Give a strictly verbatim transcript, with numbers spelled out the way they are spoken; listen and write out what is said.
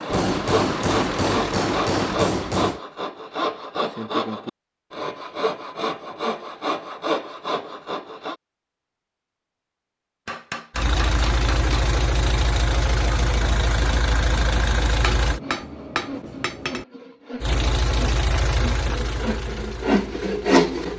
Siento que